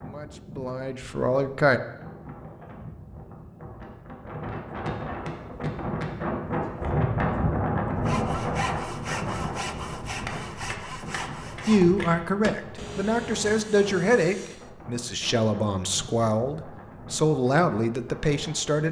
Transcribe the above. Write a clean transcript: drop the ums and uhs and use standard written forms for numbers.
Much obliged for all your kind. You are correct. The doctor says, does your headache? Mrs. Shellabom squalled so loudly that the patient started